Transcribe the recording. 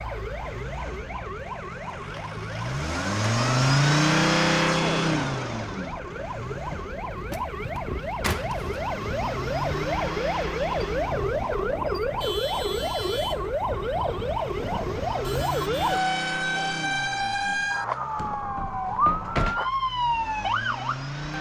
(no speech)